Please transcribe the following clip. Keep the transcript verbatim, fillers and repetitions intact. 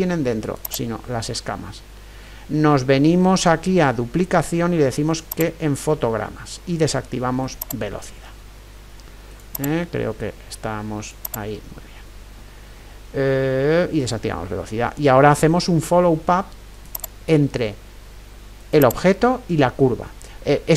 tienen dentro, sino las escamas. Nos venimos aquí a duplicación y le decimos que en fotogramas y desactivamos velocidad. Eh, creo que estamos ahí muy bien. Eh, y desactivamos velocidad. Y ahora hacemos un follow up entre el objeto y la curva. Eh,